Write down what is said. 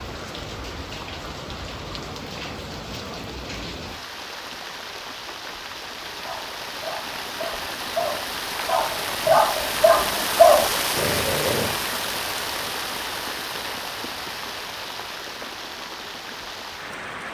(no speech)